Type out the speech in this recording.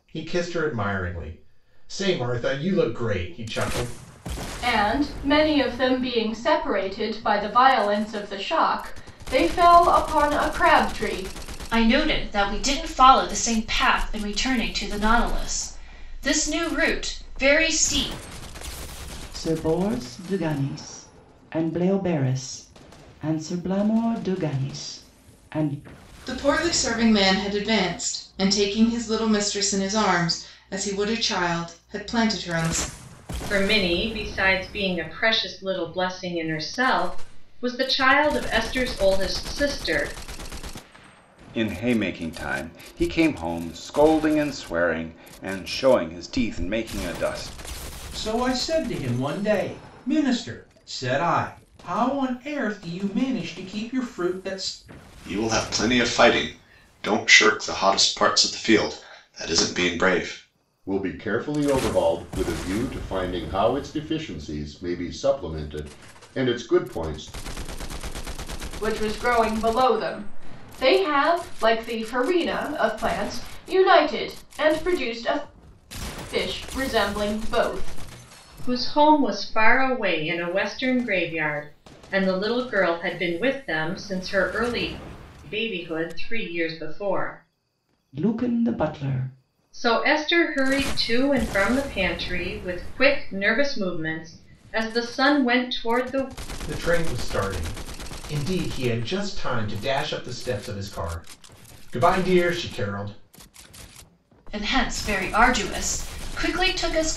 He kissed her admiringly. "Say, Martha, you look great," he chuckled. And, many of them being separated by the violence of the shock, they fell upon a crab tree. I noted that we didn't follow the same path in returning to the Nautilus. This new route, very steep. Sir Bors Duganis, and Bleoberis, and Sir Blamor Duganis, and... The portly serving man had advanced, and taking his little mistress in his arms, as he would a child, had planted her on the... For Minnie, besides being a precious little blessing in herself, was the child of Esther's oldest sister. In haymaking time, he came home, scolding and swearing, and showing his teeth and making a dust. So I said to him one day, "Minister," said I, "how on earth do you manage to keep your fruit that's..." "You will have plenty of fighting. Don't shirk the hottest parts of the field. That isn't being brave." "Will be carefully overhauled with a view to finding how its deficiencies may be supplemented and its good points." Which was growing below them. They have, like the farina of plants, united and produced a fish resembling both, whose home was far away in a western graveyard, and the little girl had been with them since her early babyhood 3 years before. Lucan the butler. So Esther hurried to and from the pantry with quick, nervous movements as the sun went toward the... The train was starting. Indeed, he had just time to dash up the steps of his car. "Goodbye, dear," she caroled. And hence, very arduous, quickly took us